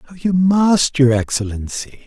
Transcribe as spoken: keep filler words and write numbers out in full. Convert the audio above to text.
Oh, you must, Your Excellency.